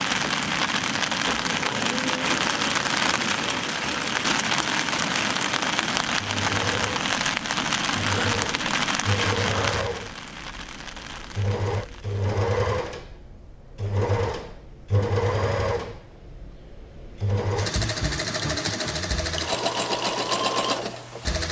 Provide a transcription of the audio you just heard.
(no speech)